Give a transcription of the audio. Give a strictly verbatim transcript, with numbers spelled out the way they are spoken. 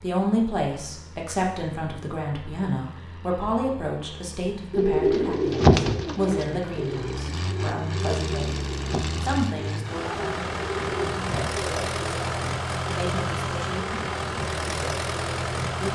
the only place, except in front of the grand piano, where Polly approached a state of comparative happiness, was in the greenhouse, brown pleasantly. Some things were making